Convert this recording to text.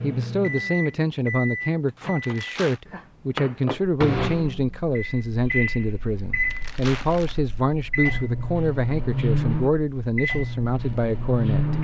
He bestowed the same attention upon the cambric front of his shirt, which had considerably changed in color since his entrance into the prison, and he polished his varnished boots with a corner of a handkerchief embroidered with initials surmounted by a coronet.